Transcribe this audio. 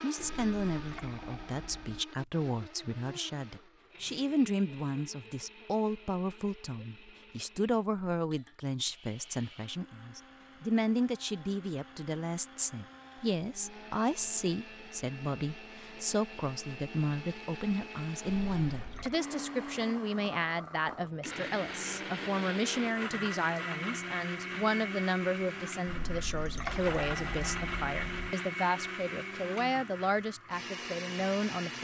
Mrs. Kendall never thought of that speech afterwards without a shudder. She even dreamed once of this all-powerful Tom. He stood over her with clenched fists and flashing eyes, demanding that she divvy up to the last cent. "Yes, I see," said Bobby, so crossly that Margaret opened her eyes in wonder. To this description we may add that of Mr. Ellis, a former missionary to these islands, and one of the number who have descended to the shores of Kilauea's abyss of fire. It is the vast crater of Kilauea, the largest active crater known on the